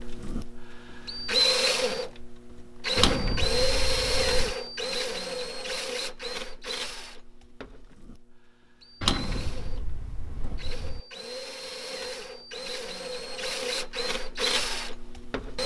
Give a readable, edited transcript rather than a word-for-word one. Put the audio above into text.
(no speech)